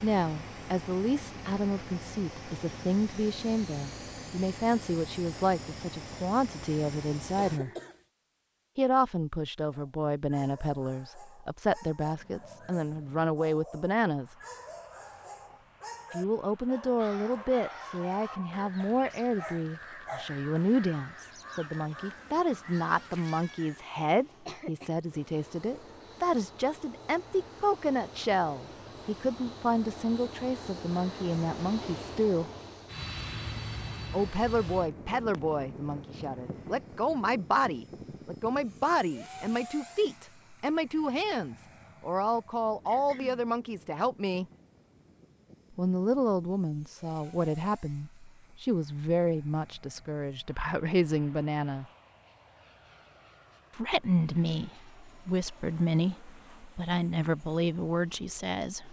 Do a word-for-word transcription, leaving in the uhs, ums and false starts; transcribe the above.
Now, as the least atom of conceit is a thing to be ashamed of, you may fancy what she was like with such a quantity of it inside her. He had often pushed over boy banana peddlers, upset their baskets, and then had run away with the bananas. "If you will open the door a little bit so that I can have more air to breathe, I'll show you a new dance," said the monkey. "That is not the monkey's head," he said as he tasted it. "That is just an empty cocoanut shell." He couldn't find a single trace of the monkey in that monkey stew. "Oh, peddler boy, peddler boy," the monkey shouted, "let go my body. Let go my body, and my two feet, and my two hands, or I'll call all the other monkeys to help me." When the little old woman saw what had happened, she was very much discouraged about raising Banana. "Threatened me," whispered Minnie, "but I never believe a word she says.